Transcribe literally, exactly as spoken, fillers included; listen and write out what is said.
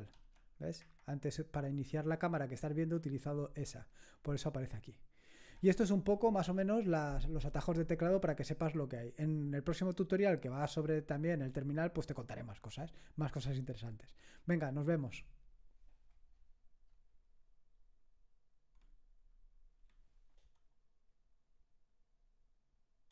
¿Ves? Antes, para iniciar la cámara que estás viendo, he utilizado esa. Por eso aparece aquí. Y esto es un poco más o menos las, los atajos de teclado para que sepas lo que hay. En el próximo tutorial, que va sobre también el terminal, pues te contaré más cosas, más cosas interesantes. Venga, nos vemos.